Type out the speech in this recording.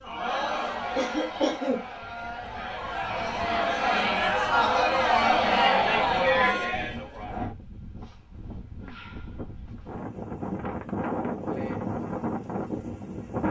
(no speech)